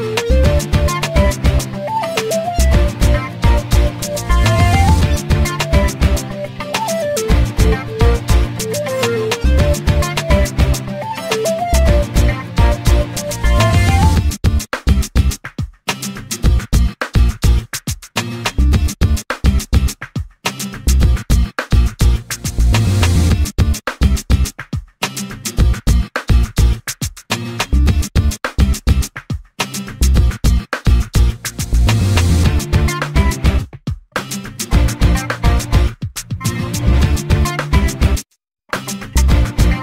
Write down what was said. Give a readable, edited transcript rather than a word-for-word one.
(no speech)